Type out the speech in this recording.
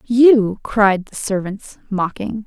"You!" cried the servants, mocking.